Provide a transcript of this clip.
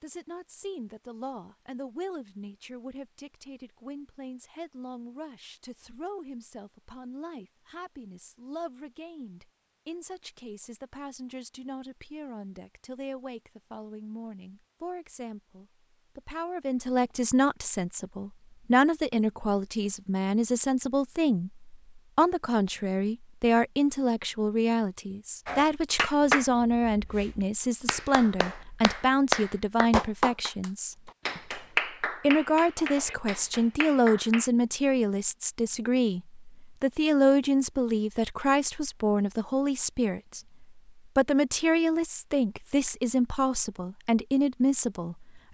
Does it not seem that the law and the will of nature would have dictated Gwynplaine's headlong rush to throw himself upon life, happiness, love regained? In such cases the passengers do not appear on deck till they awake the following morning. For example, the power of intellect is not sensible. None of the inner qualities of man is a sensible thing. On the contrary, they are intellectual realities. That which causes honor and greatness is the splendor and bounty of the divine perfections. In regard to this question, theologians and materialists disagree. The theologians believe that Christ was born of the Holy Spirit, but the materialists think this is impossible and inadmissible,